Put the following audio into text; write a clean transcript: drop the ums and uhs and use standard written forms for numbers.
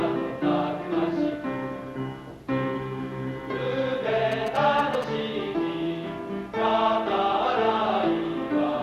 (no speech)